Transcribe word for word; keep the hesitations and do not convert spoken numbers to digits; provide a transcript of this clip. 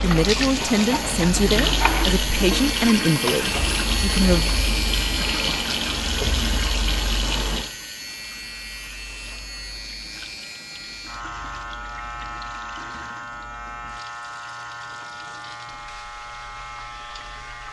The medical attendant sends you there as a patient and an invalid. You can have